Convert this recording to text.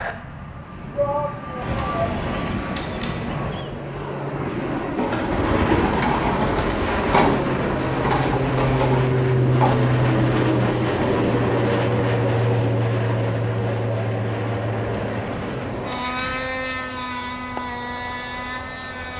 (no speech)